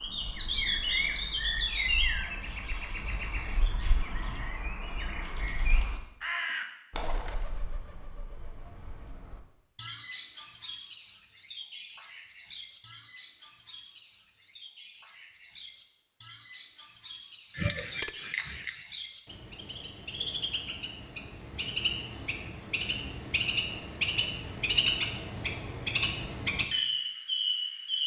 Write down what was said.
(no speech)